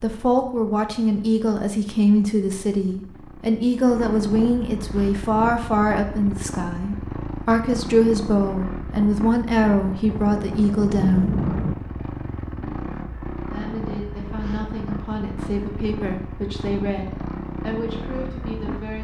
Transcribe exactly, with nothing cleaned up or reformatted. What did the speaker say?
The folk were watching an eagle as he came into the city, an eagle that was winging its way far, far up in the sky. Arcas drew his bow, and with one arrow he brought the eagle down. Landed it, they found nothing upon it save a paper, which they read, and which proved to be the very